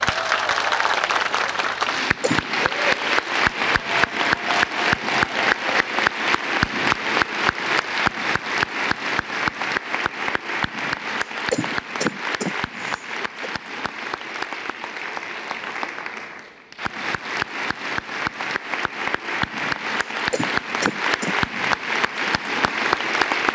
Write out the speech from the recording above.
(no speech)